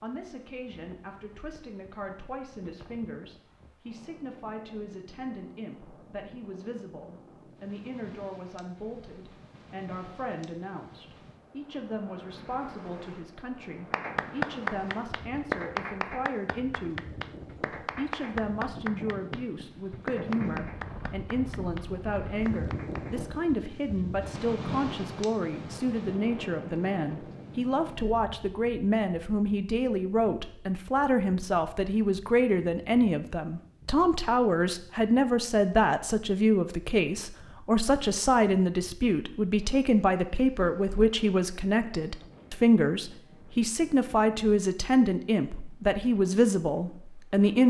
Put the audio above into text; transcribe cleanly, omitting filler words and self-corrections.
On this occasion, after twisting the card twice in his fingers, he signified to his attendant imp that he was visible, and the inner door was unbolted, and our friend announced. Each of them was responsible to his country. Each of them must answer if inquired into. Each of them must endure abuse with good humor, and insolence without anger. This kind of hidden but still conscious glory suited the nature of the man. He loved to watch the great men of whom he daily wrote, and flatter himself that he was greater than any of them. Tom Towers had never said that such a view of the case, or such a side in the dispute, would be taken by the paper with which he was connected. Fingers, he signified to his attendant imp that he was visible, and the